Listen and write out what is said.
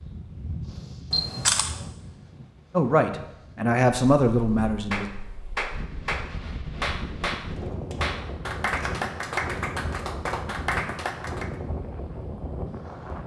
Oh, right. And I have some other little matters in it.